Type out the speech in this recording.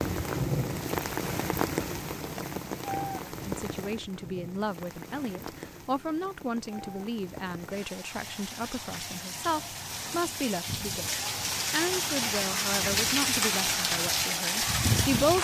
Situation to be in love with an Elliot, or from not wanting to believe Anne greater attraction to Uppercross than herself, must be left to be guessed. Anne's goodwill, however, was not to be lessened by what she heard. She boldly